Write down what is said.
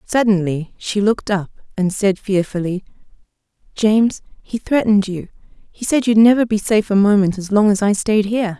Suddenly, she looked up and said fearfully, "James, he threatened you. He said you'd never be safe a moment as long as I stayed here."